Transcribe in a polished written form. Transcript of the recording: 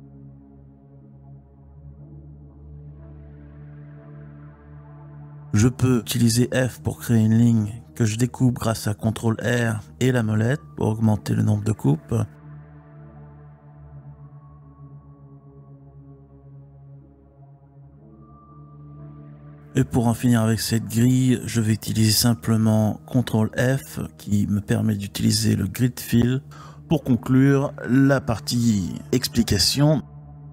Je peux utiliser F pour créer une ligne que je découpe grâce à CTRL R et la molette pour augmenter le nombre de coupes. Et pour en finir avec cette grille, je vais utiliser simplement CTRL F qui me permet d'utiliser le grid fill pour conclure la partie explication.